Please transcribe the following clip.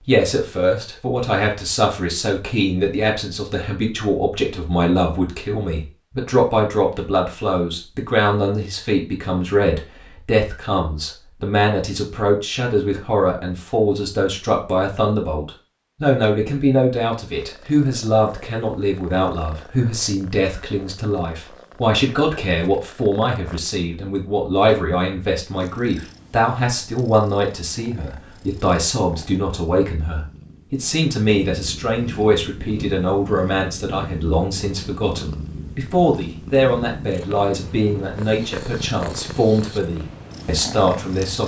Yes, at first, for what I have to suffer is so keen that the absence of the habitual object of my love would kill me. But drop by drop the blood flows, the ground under his feet becomes red, death comes. The man at his approach shudders with horror and falls as though struck by a thunderbolt. No, there can be no doubt of it. Who has loved cannot live without love. Who has seen death clings to life. Why should God care what form I have received, and with what livery I invest my grief? Thou hast still one night to see her, yet thy sobs do not awaken her. It seemed to me that a strange voice repeated an old romance that I had long since forgotten. Before thee, there on that bed, lies a being that nature, perchance, formed for thee. I start from their soft